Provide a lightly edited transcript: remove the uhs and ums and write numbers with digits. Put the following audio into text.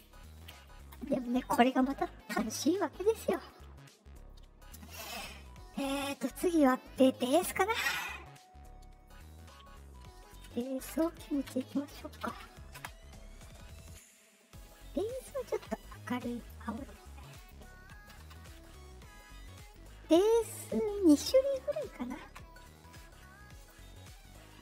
でもね、これがまた楽しいわけですよ。次はベースかな。ベースを決めていきましょうか。ベースはちょっと明るい青ですね。ベース2種類ぐらいかな。